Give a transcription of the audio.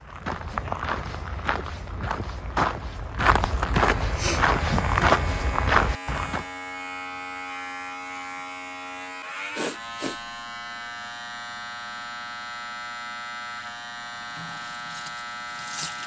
(no speech)